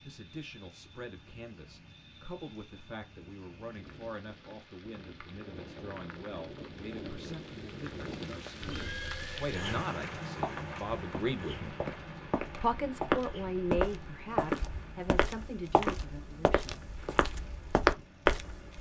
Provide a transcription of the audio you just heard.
This additional spread of canvas, coupled with the fact that we were running far enough off the wind to permit of its drawing well, made a perceptible difference in our speed. Quite a knot, I can see. Bob agreed with me. Hawkins port wine may, perhaps, have had something to do with the revolution.